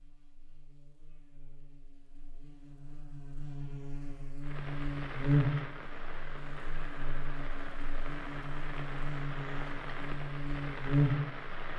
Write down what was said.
(no speech)